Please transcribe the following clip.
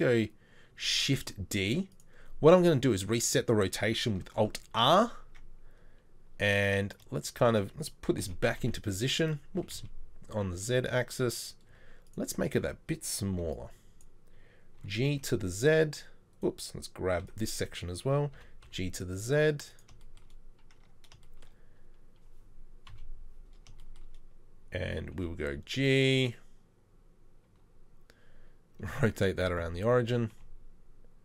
go Shift D. What I'm going to do is reset the rotation with Alt R. And let's put this back into position. Whoops, on the Z axis. Let's make it that bit smaller. G to the Z. Whoops, let's grab this section as well. G to the Z. And we will go G. Rotate that around the origin.